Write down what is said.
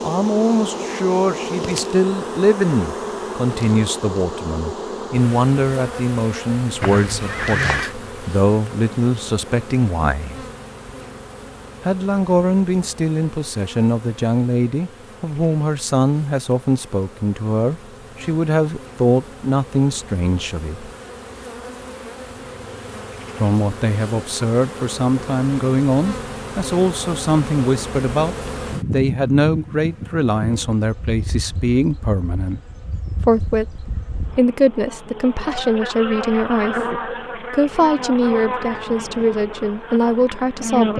I'm almost sure she'd be still living, continues the waterman, in wonder at the emotion his words had caught, though little suspecting why. Had Llangorren been still in possession of the young lady, of whom her son has often spoken to her, she would have thought nothing strange of it. From what they have observed for some time going on, as also something whispered about, they had no great reliance on their places being permanent. Forthwith, in the goodness, the compassion which I read in your eyes, confide to me your objections to religion, and I will try to solve them.